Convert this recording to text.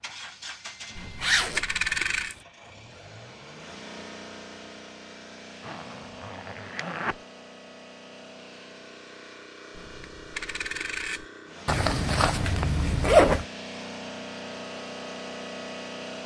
(no speech)